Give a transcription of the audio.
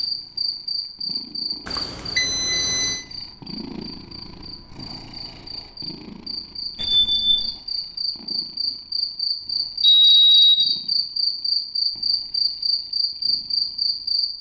(no speech)